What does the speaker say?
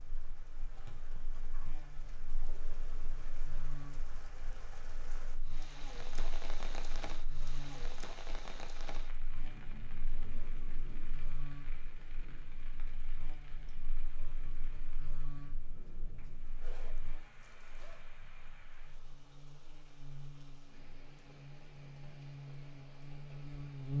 (no speech)